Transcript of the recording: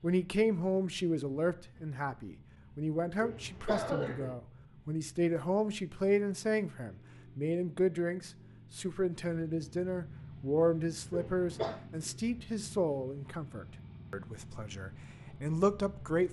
When he came home, she was alert and happy. When he went out, she pressed him to go. When he stayed at home, she played and sang for him, made him good drinks, superintended his dinner, warmed his slippers, and steeped his soul in comfort with pleasure, and looked up gratefully